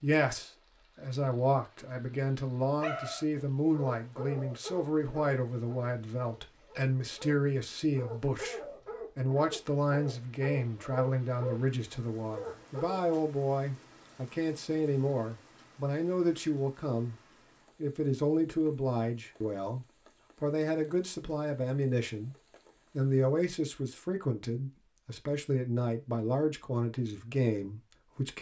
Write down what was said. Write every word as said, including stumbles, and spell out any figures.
Yes, as I walked I began to long to see the moonlight gleaming silvery white over the wide veldt and mysterious sea of bush, and watch the lines of game travelling down the ridges to the water. Goodbye, old boy. I can't say any more, but I know that you will come, if it is only to oblige well, for they had a good supply of ammunition, and the oasis was frequented, especially at night, by large quantities of game, which